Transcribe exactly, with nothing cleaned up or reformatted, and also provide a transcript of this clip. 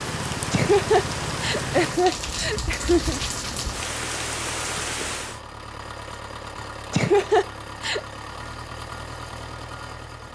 (no speech)